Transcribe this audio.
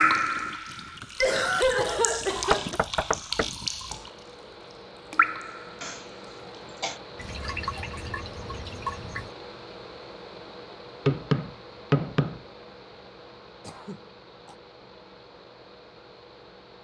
(no speech)